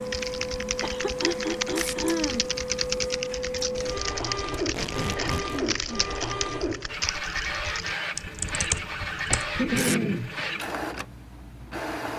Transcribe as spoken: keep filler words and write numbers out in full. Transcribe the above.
(no speech)